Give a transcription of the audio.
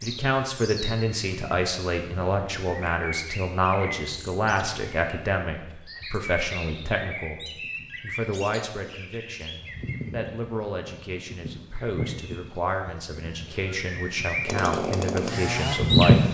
It accounts for the tendency to isolate intellectual matters till knowledge is scholastic, academic, and professionally technical, and for the widespread conviction that liberal education is opposed to the requirements of an education which shall count in the vocations of life.